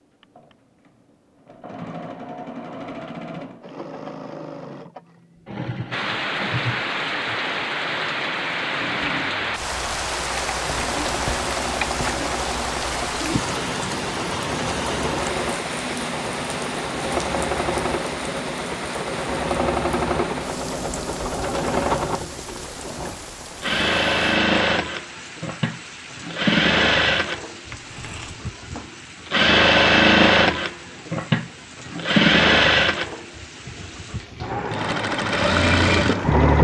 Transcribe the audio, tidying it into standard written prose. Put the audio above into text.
(no speech)